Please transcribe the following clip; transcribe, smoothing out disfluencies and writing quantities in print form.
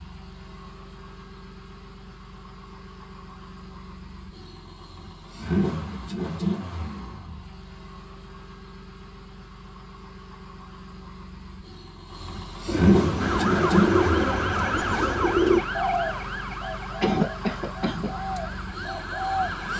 (no speech)